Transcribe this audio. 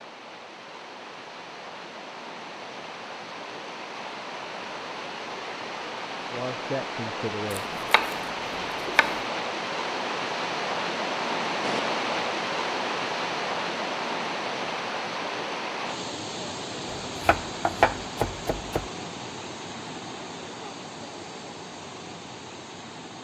Large jet consideration.